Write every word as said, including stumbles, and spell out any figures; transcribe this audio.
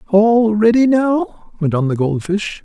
"All ready now?" went on the goldfish.